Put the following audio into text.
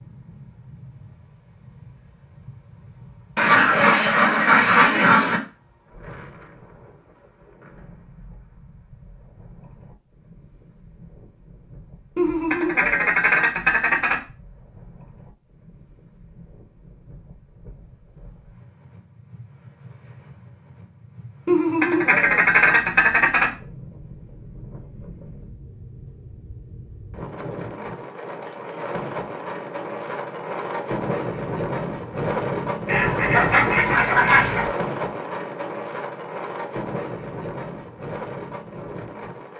(no speech)